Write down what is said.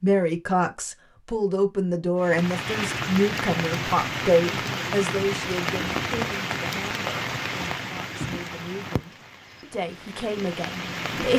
Mary Cox pulled open the door, and the first newcomer popped out, as though she had been clinging to the handle when Cox made the movement. Day he came again.